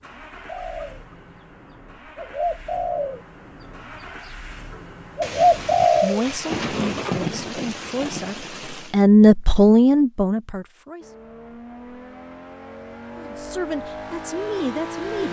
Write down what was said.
Moistened and Froissart and Napoleon Bonaparte Froissart. Servant, that's me.